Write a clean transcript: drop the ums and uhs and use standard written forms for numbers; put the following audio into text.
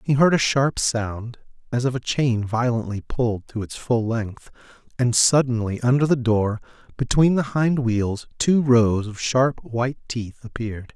He heard a sharp sound, as of a chain violently pulled to its full length, and suddenly under the door, between the hind wheels, 2 rows of sharp white teeth appeared.